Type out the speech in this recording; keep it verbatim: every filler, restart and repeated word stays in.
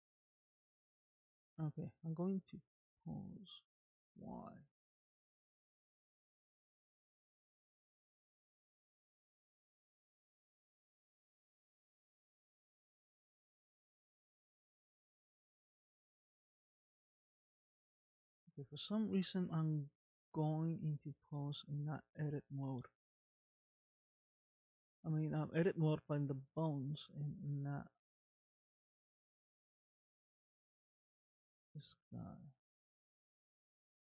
Okay, I'm going to pause. Why? Okay, for some reason I'm going into pause and not edit mode. I mean, um, edit mode from the bones and not this guy.